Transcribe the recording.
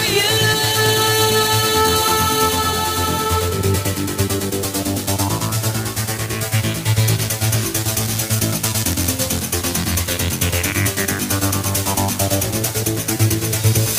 (no speech)